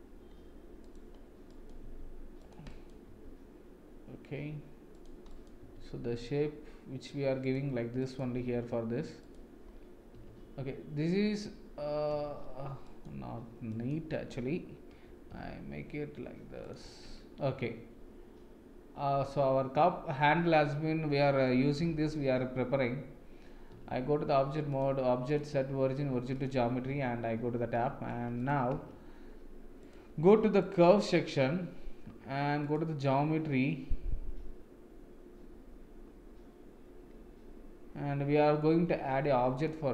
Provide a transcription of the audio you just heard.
Okay, so the shape which we are giving like this only here for this. Okay, this is not neat actually. I make it like this. Okay, so our cup handle has been, we are using this, we are preparing. I go to the object mode, object set origin to geometry, and I go to the tab, and now go to the curve section and go to the geometry, and we are going to add an object for